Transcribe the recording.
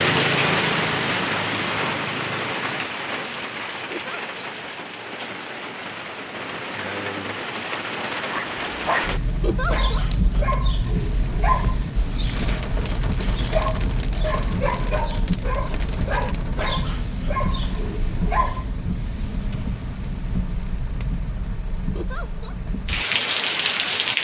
(no speech)